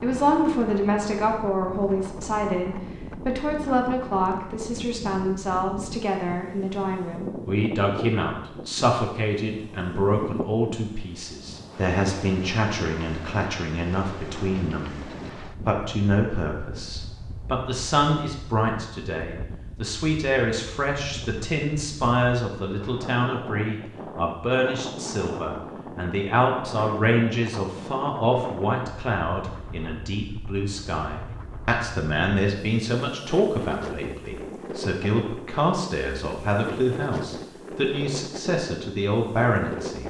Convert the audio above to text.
It was long before the domestic uproar wholly subsided, but towards 11 o'clock the sisters found themselves together in the drawing room. We dug him out, suffocated and broken all to pieces. There has been chattering and clattering enough between them, but to no purpose. But the sun is bright today, the sweet air is fresh, the tin spires of the little town of Brie are burnished silver, and the Alps are ranges of far-off white cloud in a deep blue sky. That's the man there's been so much talk about lately. Sir Gilbert Carstairs of Hathercleugh House, the new successor to the old baronetcy.